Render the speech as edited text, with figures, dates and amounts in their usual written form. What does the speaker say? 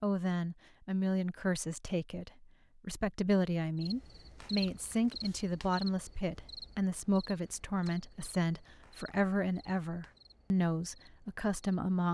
Oh then, a million curses take it. Respectability, I mean. May it sink into the bottomless pit, and the smoke of its torment ascend forever and ever. Knows, a custom among